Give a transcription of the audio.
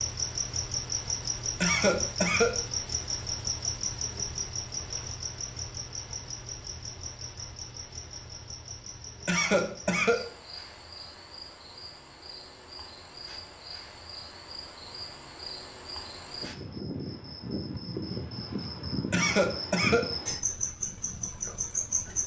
(no speech)